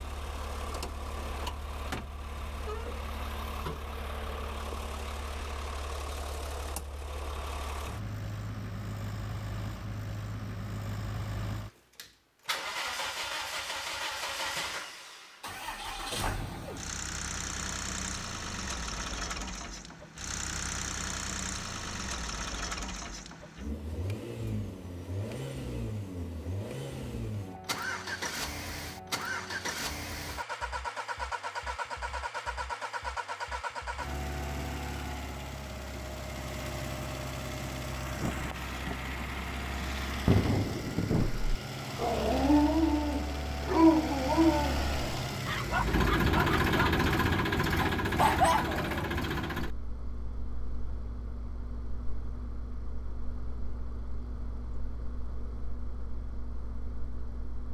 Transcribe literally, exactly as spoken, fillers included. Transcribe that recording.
(no speech)